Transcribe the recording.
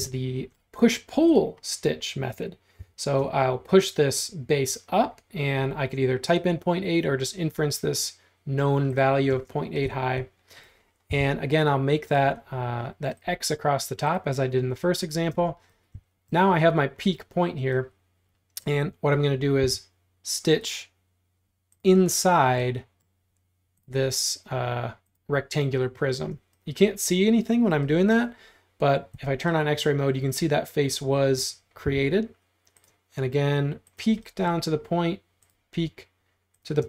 the push-pull stitch method. So I'll push this base up, and I could either type in 0.8 or just inference this known value of 0.8 high. And again, I'll make that, that X across the top as I did in the first example. Now I have my peak point here, and what I'm going to do is stitch inside this rectangular prism. You can't see anything when I'm doing that, but if I turn on X-ray mode, you can see that face was created. And again, peak down to the point, peak to the